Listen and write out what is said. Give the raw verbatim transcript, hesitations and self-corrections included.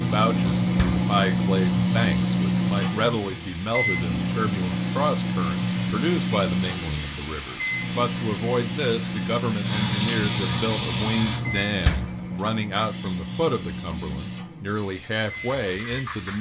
vouches high clay banks, which might readily be melted in the turbulent cross-currents produced by the mingling of the rivers. But to avoid this, the government engineers have built a winged dam running out from the foot of the Cumberland, nearly halfway into the